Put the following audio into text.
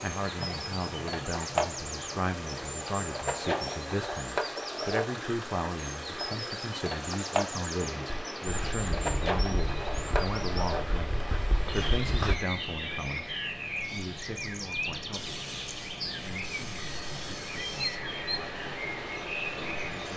I hardly knew how the little bell could have been described or regarded by seekers of this kind, but every true flower lover will come to consider these week-old lilies would assuredly be well rewarded, however long lived. Their faces are doubtful in color, either sickly or quite healthy, and they seem to be completely ignorant of the life which they lead.